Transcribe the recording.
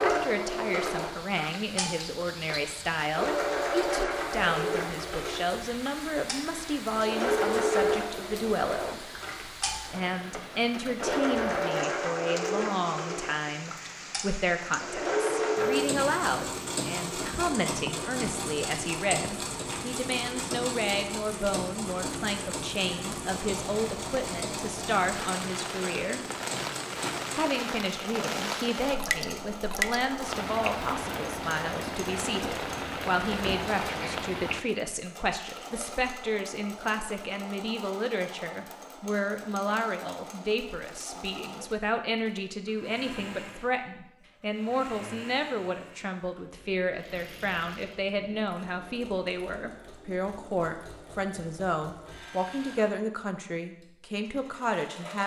After a tiresome harangue in his ordinary style, he took down from his bookshelves a number of musty volumes on the subject of the duello, and entertained me for a long time with their contents, reading aloud and commenting earnestly as he read. He demands no rag nor bone nor clank of chain of his old equipment to start on his career. Having finished reading, he begged me with the blandest of all possible smiles to be seated, while he made reference to the treatise in question. The specters in classic and medieval literature were malarial, vaporous beings without energy to do anything but threaten, and mortals never would have trembled with fear at their frown if they had known how feeble they were. Imperial court, friends of his own, walking together in the country, came to a cottage and had